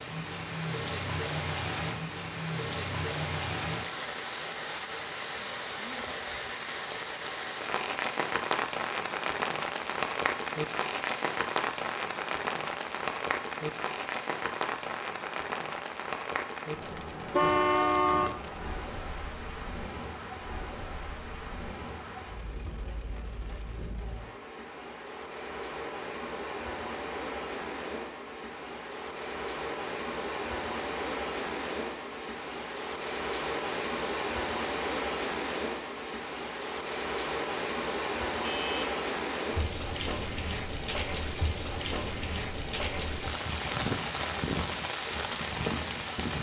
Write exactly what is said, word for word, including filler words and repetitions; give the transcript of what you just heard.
(no speech)